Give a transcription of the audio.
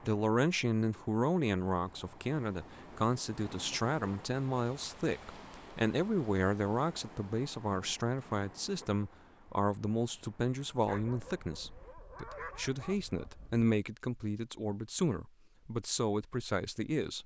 The Laurentian and Huronian rocks of Canada constitute a stratum 10 miles thick, and everywhere the rocks at the base of our stratified system are of the most stupendous volume and thickness. That should hasten it, and make it complete its orbit sooner, but so it precisely is.